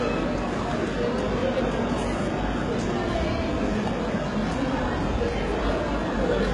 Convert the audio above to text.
(no speech)